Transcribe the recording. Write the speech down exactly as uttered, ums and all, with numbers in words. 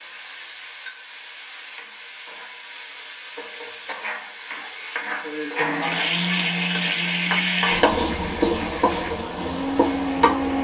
Pues,